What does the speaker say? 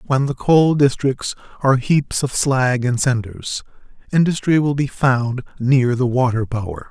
when the coal districts are heaps of slag and cinders. Industry will be found near the water power.